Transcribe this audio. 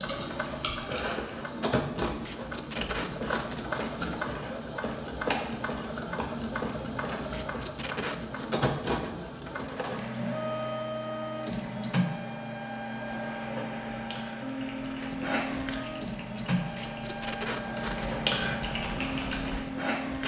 (no speech)